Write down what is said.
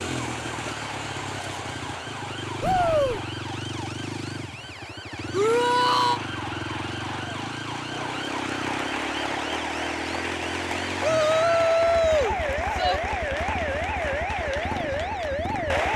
(no speech)